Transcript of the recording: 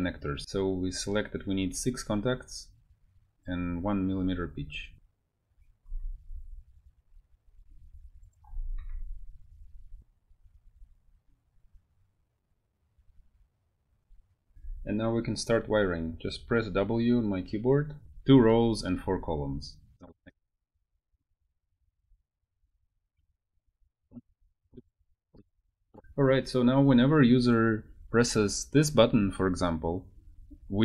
connectors. So we select that we need 6 contacts and 1 millimeter pitch. And now we can start wiring. Just press W on my keyboard. 2 rows and 4 columns. Alright, so now whenever a user presses this button, for example,